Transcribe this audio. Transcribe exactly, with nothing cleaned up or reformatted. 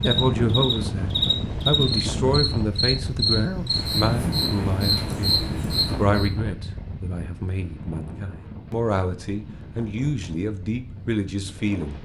Behold Jehovah said, I will destroy from the face of the ground man whom I have created, for I regret that I have made mankind. Morality, and usually of deep religious feeling.